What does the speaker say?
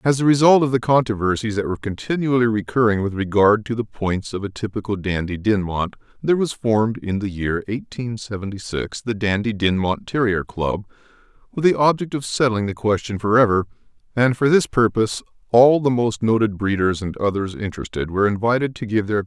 As a result of the controversies that were continually recurring with regard to the points of a typical Dandy Dinmont, there was formed in the year 1876 the Dandy Dinmont Terrier Club, with the object of settling the question forever, and for this purpose all the most noted breeders and others interested were invited to give their